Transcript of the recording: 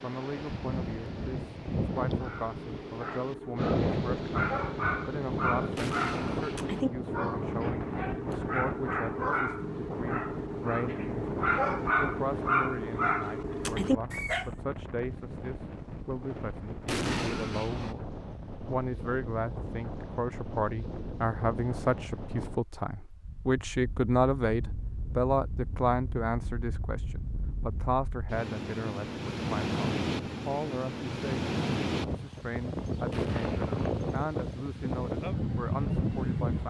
From a legal point of view, this spiteful gossip of a jealous woman is worth conduct, but in a corrupt sense it is certainly useful in showing the sport which has existed between Ray and his wife. We'll cross the meridian at night for his luck, but such days as this will be pleasant, even with a low mood. One is very glad to think the Crosier party are having such a peaceful time. Which she could not evade, Bella declined to answer this question, but tossed her head and bit her lip with a fine mouth. All are up to date. Mrs. Crane had been named, and as Lucy noted, were unsupported by facts.